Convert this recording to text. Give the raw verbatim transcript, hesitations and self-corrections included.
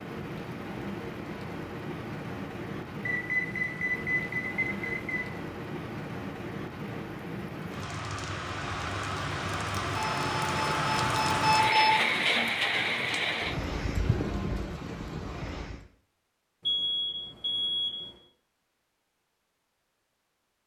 (no speech)